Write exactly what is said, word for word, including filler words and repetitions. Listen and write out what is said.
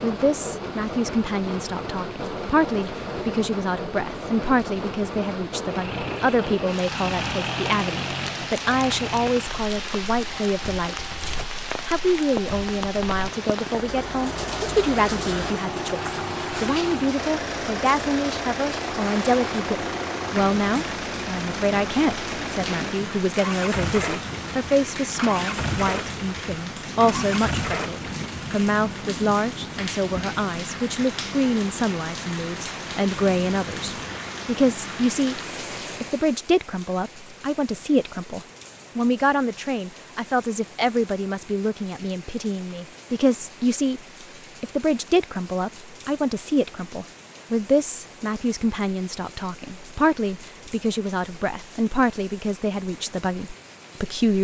With this, Matthew's companion stopped talking, partly because she was out of breath, and partly because they had reached the buggy. Other people may call that place the Avenue, but I shall always call it the White Way of Delight. Have we really only another mile to go before we get home? Which would you rather be if you had the choice? Divinely beautiful, or dazzlingly clever, or angelically good? Well now, I'm afraid I can't, said Matthew, who was getting a little dizzy. Her face was small, white and thin, also much freckled. Her mouth was large, and so were her eyes, which looked green in some lights and moods, and gray in others. Because, you see, if the bridge did crumple up, I'd want to see it crumple. When we got on the train, I felt as if everybody must be looking at me and pitying me. Because, you see, if the bridge did crumple up, I'd want to see it crumple. With this, Matthew's companion stopped talking, partly because she was out of breath, and partly because they had reached the buggy. Peculiar